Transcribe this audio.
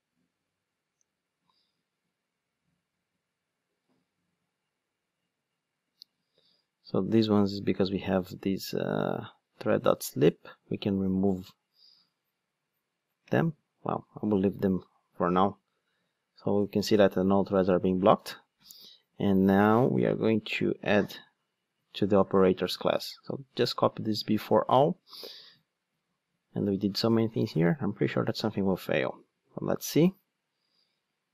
So these ones is because we have these thread.slip. We can remove them. Well, I will leave them for now. So we can see that no threads are being blocked. And now we are going to add to the operators class. So just copy this before all. And we did so many things here. I'm pretty sure that something will fail. But let's see.